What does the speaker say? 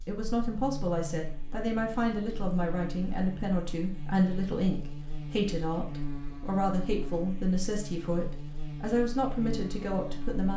It was not impossible, I said, that they might find a little of my writing, and a pen or two, and a little ink, hated art; or rather hateful the necessity for it, as I was not permitted to go up to put them out.